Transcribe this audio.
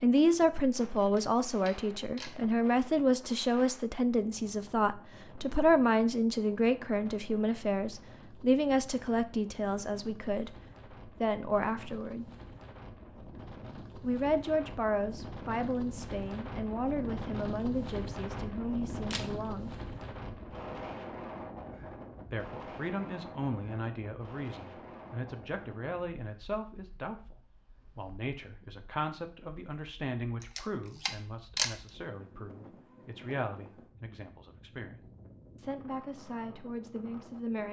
And these, our principal, was also our teacher, and her method was to show us the tendencies of thought, to put our minds into the great current of human affairs, leaving us to collect details as we could, then or afterward. We read George Borrow's Bible in Spain and wandered with him among the gypsies to whom he seemed to belong. Therefore, freedom is only an idea of reason, and its objective reality in itself is doubtful, while nature is a concept of the understanding which proves, and must necessarily prove, its reality in examples of experience. Sent back aside towards the banks of the Mary